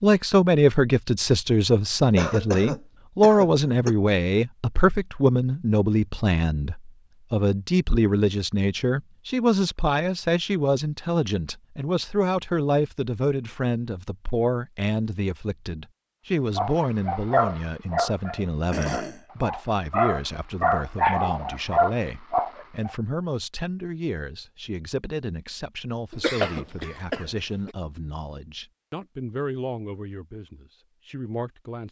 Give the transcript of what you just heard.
Like so many of her gifted sisters of sunny Italy, Laura was in every way a perfect woman nobly planned. Of a deeply religious nature, she was as pious as she was intelligent, and was throughout her life the devoted friend of the poor and the afflicted. She was born in Bologna in 1711, but 5 years after the birth of Madame du Châtelet, and from her most tender years she exhibited an exceptional facility for the acquisition of knowledge. "Not been very long over your business," she remarked, glancing